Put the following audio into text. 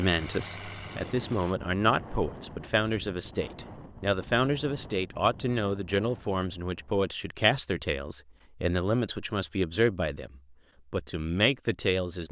Mantis at this moment are not poets but founders of a state. Now the founders of a state ought to know the general forms in which poets should cast their tales, and the limits which must be observed by them. But to make the tales is